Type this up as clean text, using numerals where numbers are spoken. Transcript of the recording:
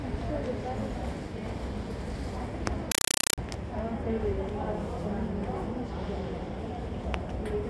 (no speech)